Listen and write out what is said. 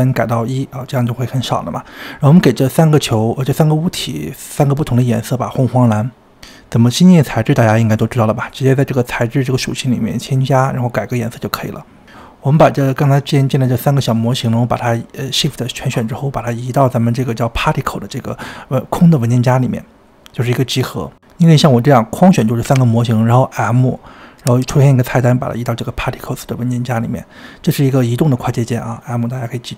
改到1啊，这样就会很少了嘛。然后我们给这3个球，这3个物体3个不同的颜色吧，红、黄、蓝。怎么新建材质大家应该都知道了吧？直接在这个材质这个属性里面添加，然后改个颜色就可以了。我们把这刚才之前建的这3个小模型呢，我把它Shift 全选之后，把它移到咱们这个叫 Particle 的这个空的文件夹里面，就是一个集合。你可以像我这样框选就是3个模型，然后 M， 然后出现一个菜单，把它移到这个 Particles 的文件夹里面。这是一个移动的快捷键啊 ，M 大家可以记